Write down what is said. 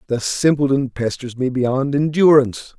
The simpleton pesters me beyond endurance.